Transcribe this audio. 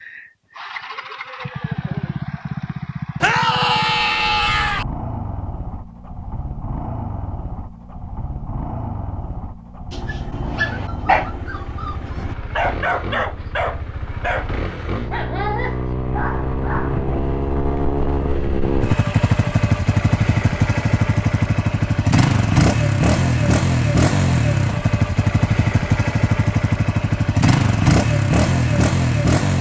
(no speech)